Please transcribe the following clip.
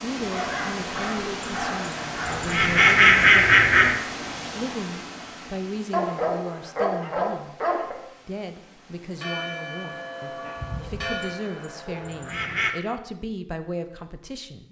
Mire, me estaba yo questioning whether you're living or dead. Living by reason that you are still in being. Dead because you are no more. If it could deserve this fair name, it ought to be by way of competition